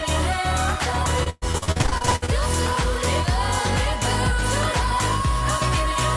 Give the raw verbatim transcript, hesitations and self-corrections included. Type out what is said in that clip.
(no speech)